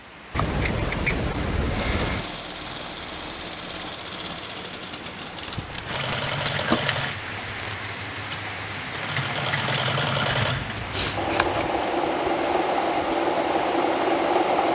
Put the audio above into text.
(no speech)